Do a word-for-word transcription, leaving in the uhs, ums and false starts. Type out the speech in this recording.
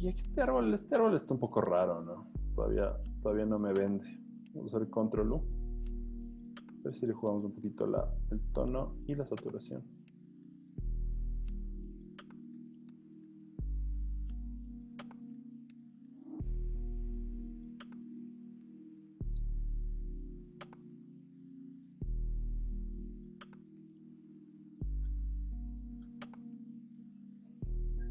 Y este árbol, este árbol está un poco raro, ¿no? Todavía, todavía no me vende. Vamos a usar control U. A ver si le jugamos un poquito la, el tono y la saturación.